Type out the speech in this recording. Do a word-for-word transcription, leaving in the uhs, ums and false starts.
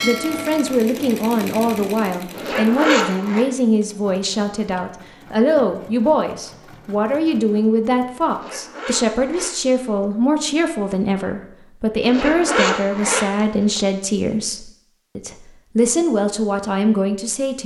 The two friends were looking on all the while, and one of them, raising his voice, shouted out, "Hello, you boys! What are you doing with that fox?" The shepherd was cheerful, more cheerful than ever, but the emperor's daughter was sad and shed tears. "Listen well to what I am going to say to